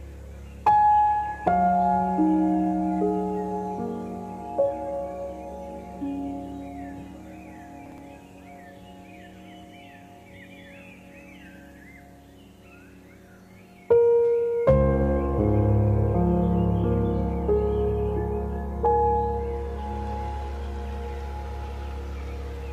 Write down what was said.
(no speech)